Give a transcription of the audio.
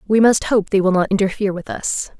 We must hope they will not interfere with us.